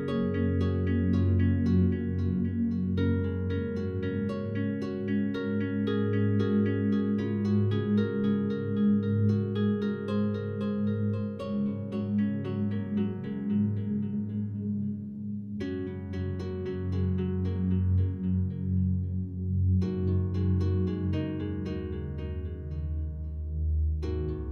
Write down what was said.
(no speech)